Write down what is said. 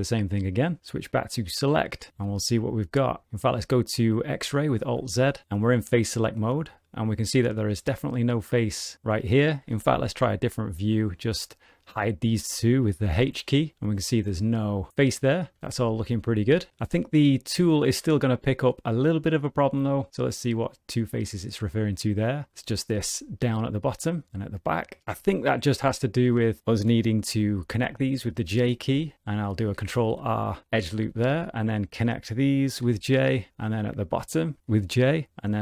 The same thing again, switch back to select and we'll see what we've got. In fact, let's go to X-ray with Alt-Z and we're in face select mode. And we can see that there is definitely no face right here. In fact, let's try a different view. Just hide these two with the H key. And we can see there's no face there. That's all looking pretty good. I think the tool is still going to pick up a little bit of a problem though. So let's see what two faces it's referring to there. It's just this down at the bottom and at the back. I think that just has to do with us needing to connect these with the J key. And I'll do a Control-R edge loop there and then connect these with J and then at the bottom with J and then